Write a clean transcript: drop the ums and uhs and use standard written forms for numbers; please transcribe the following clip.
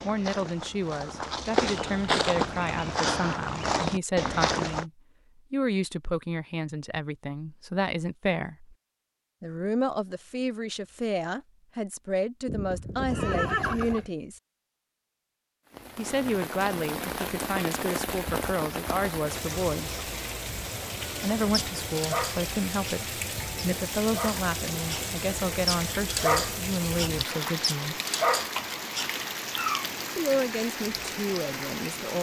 more nettled than she was. Daffy determined to get a cry out of her somehow, and he said tauntingly, "You are used to poking your hands into everything, so that isn't fair." The rumour of the feverish affair had spread to the most isolated communities. He said he would gladly if he could find as good a school for girls as ours was for boys. I never went to school, but I couldn't help it. And if the fellows don't laugh at me, I guess I'll get on first rate. You and the lady are so good to me. You're against me too, Edwin, Mr.